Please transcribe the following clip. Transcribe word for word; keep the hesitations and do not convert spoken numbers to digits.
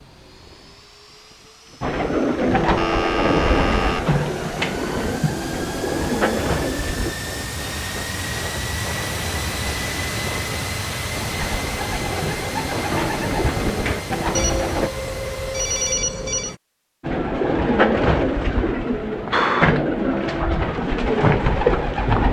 (no speech)